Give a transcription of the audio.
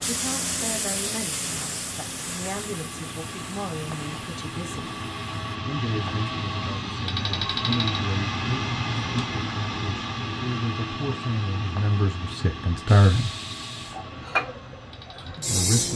We can't spare very many tonight, but the ambulances will keep Maury and me pretty busy. There's a poor family whose members were sick and starving.